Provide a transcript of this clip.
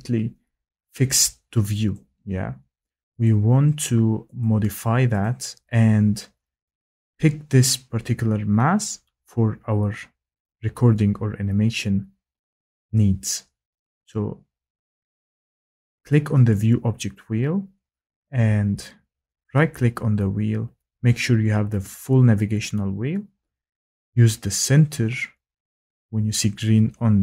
fixed to view. Yeah, we want to modify that and pick this particular mass for our recording or animation needs. So click on the view object wheel and right click on the wheel. Make sure you have the full navigational wheel. Use the center when you see green on